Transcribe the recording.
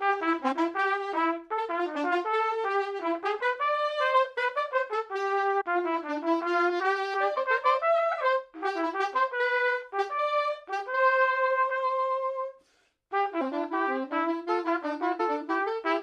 (no speech)